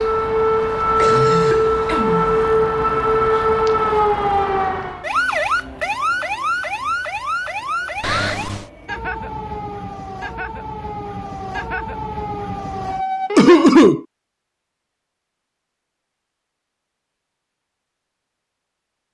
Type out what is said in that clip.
(no speech)